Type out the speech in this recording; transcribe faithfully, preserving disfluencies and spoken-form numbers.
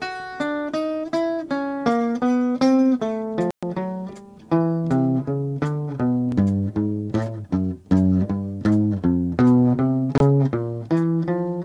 (no speech)